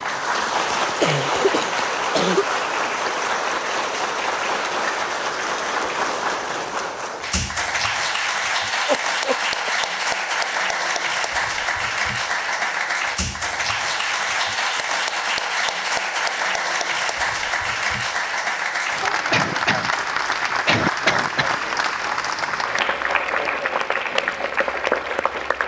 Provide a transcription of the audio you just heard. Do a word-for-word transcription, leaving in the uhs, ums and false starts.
(no speech)